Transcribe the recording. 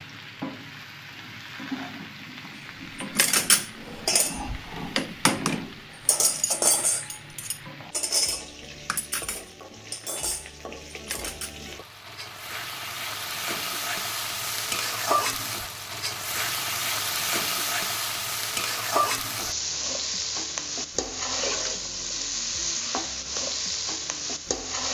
(no speech)